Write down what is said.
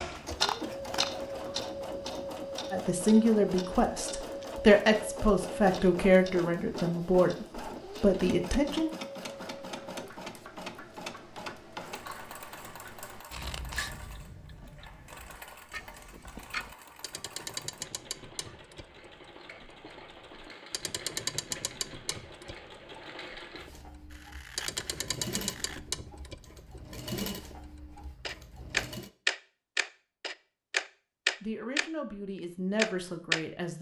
At the singular bequest, their ex post facto character rendered them abortive, but the intention? The original beauty is never so great as